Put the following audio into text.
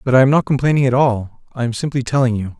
But I am not complaining at all. I am simply telling you.